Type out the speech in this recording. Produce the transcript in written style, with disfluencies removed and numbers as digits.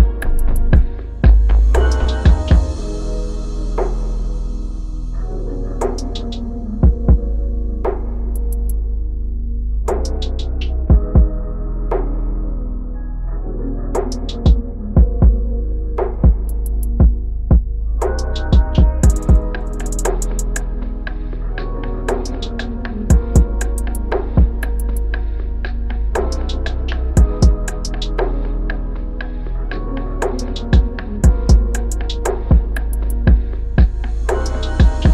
(no speech)